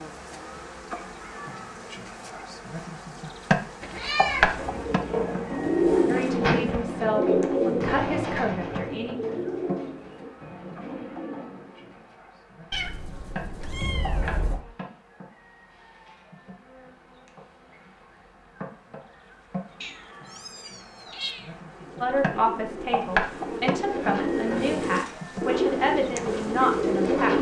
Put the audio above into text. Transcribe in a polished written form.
Trying to leave himself or cut his coat after eating food. Cluttered office table and took from it a new hat, which had evidently not been unpacked.